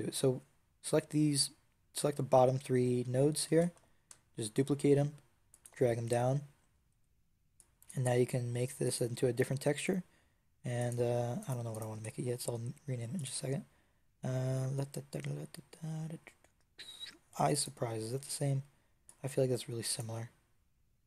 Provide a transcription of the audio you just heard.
So select the bottom 3 nodes here, just duplicate them, drag them down, and now you can make this into a different texture. And I don't know what I want to make it yet, so I'll rename it in just a second. Eye Surprise, is that the same? I feel like that's really similar.